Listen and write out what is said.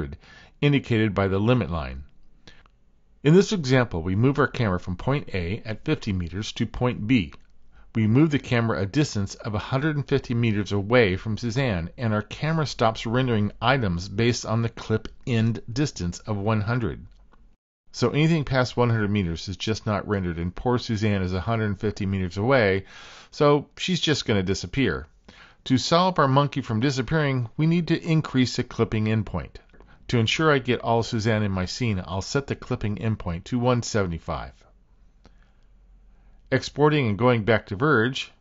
indicated by the limit line. In this example, we move our camera from point A at 50 meters to point B. We move the camera a distance of 150 meters away from Suzanne, and our camera stops rendering items based on the clip end distance of 100. So anything past 100 meters is just not rendered, and poor Suzanne is 150 meters away, so she's just going to disappear. To solve our monkey from disappearing, we need to increase the clipping endpoint. To ensure I get all Suzanne in my scene, I'll set the clipping endpoint to 175. Exporting and going back to Verge,